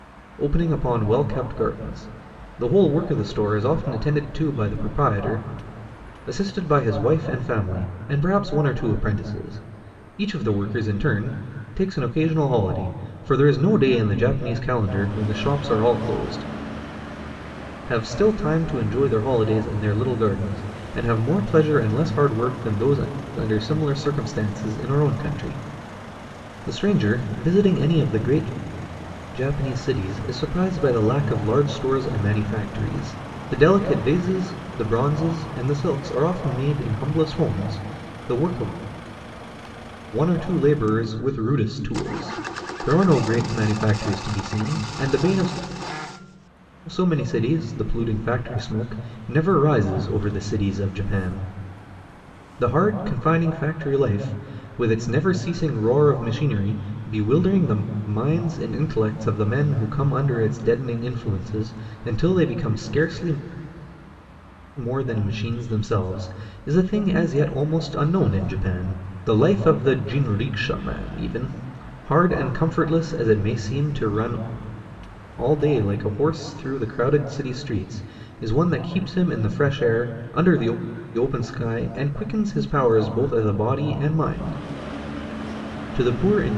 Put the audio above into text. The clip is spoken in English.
opening upon well-kept gardens. The whole work of the store is often attended to by the proprietor, assisted by his wife and family, and perhaps 1 or 2 apprentices. Each of the workers, in turn, takes an occasional holiday, for there is no day in the Japanese calendar when the shops are all closed, have still time to enjoy their holidays in their little gardens, and have more pleasure and less hard work than those under similar circumstances in our own country. The stranger, visiting any of the great Japanese cities, is surprised by the lack of large stores and manufactories. The delicate vases, the bronzes, and the silks are often made in humblest homes, the work of 1 or 2 laborers with rudest tools. There are no great manufactories to be seen, and the bane of so many cities, the polluting factory smoke, never rises over the cities of Japan. The hard, confining factory life, with its never-ceasing roar of machinery, bewildering the minds and intellects of the men who come under its deadening influences until they become scarcely more than machines themselves, is a thing as yet almost unknown in Japan. The life of the jinriksha man, even, hard and comfortless as it may seem to run all day like a horse through the crowded city streets, is one that keeps him in the fresh air, under the open sky, and quickens his powers both of the body and mind. To the poor